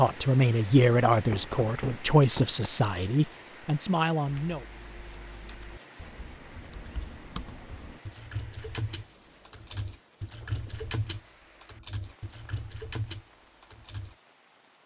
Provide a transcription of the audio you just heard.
ought to remain a year at Arthur's court with choice of society, and smile on no...